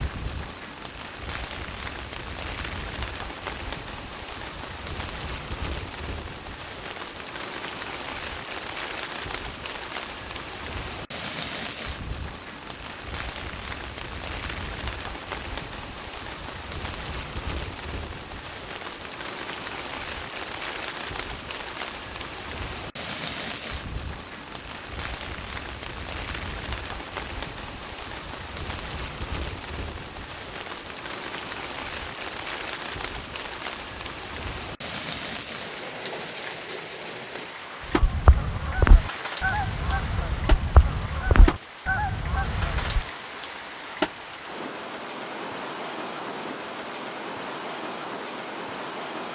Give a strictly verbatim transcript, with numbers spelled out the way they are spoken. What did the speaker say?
(no speech)